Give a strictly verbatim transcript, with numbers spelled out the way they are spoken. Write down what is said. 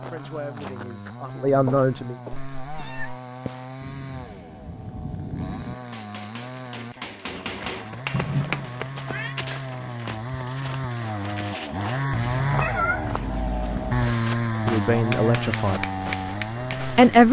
French way of living is utterly unknown to me. We've been electrified. And every